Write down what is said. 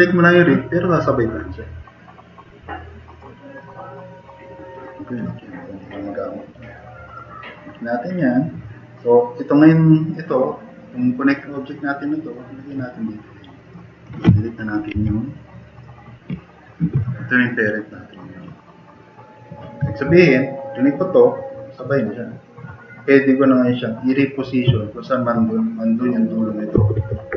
Klik mengenai repair lah sabaikan saja. Natin yan. So, ito ngayon, yung connect object natin ito, lagyan natin dito. Delete na natin yun. Ito yung parent natin. Ibig sabihin, click ko to, sabay na siya. Pwede ko na ngayon siyang i-reposition kung saan mandun yung dulo nito.